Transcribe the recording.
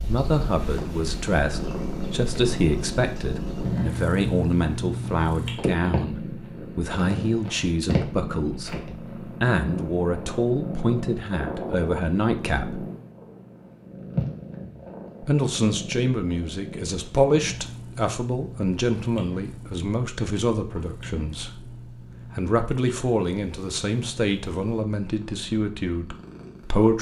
Mother Hubbard was dressed, just as he expected, in a very ornamental flowered gown, with high-heeled shoes and buckles, and wore a tall, pointed hat over her nightcap. Mendelssohn's chamber music is as polished, affable and gentlemanly as most of his other productions, and rapidly falling into the same state of unlamented desuetude, poetry